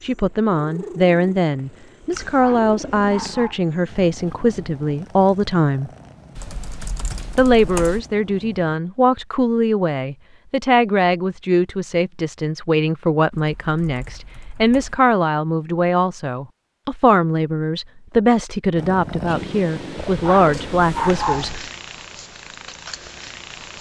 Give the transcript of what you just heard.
She put them on, there and then, Miss Carlyle's eyes searching her face inquisitively all the time. The laborers, their duty done, walked coolly away. The tag rag withdrew to a safe distance, waiting for what might come next, and Miss Carlyle moved away also. Farm laborers, the best he could adopt about here, with large black whiskers.